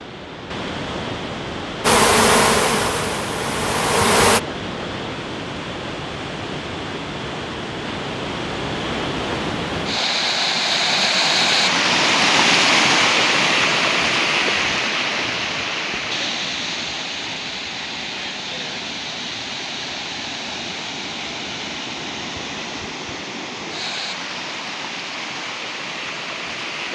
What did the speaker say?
(no speech)